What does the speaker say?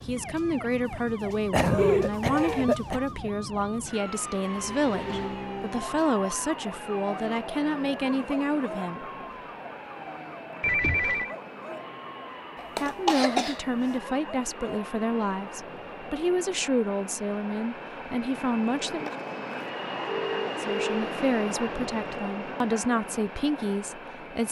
He has come the greater part of the way with me, and I wanted him to put up here as long as he had to stay in this village. But the fellow is such a fool that I cannot make anything out of him. Captain Bill had determined to fight desperately for their lives, but he was a shrewd old sailorman, and he found much that assertion that fairies would protect them. It does not say Pinkies,